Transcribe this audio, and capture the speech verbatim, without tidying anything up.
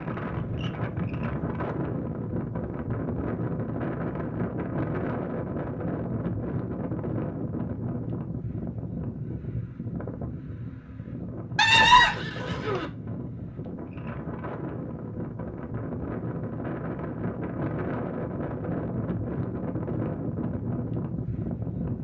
(no speech)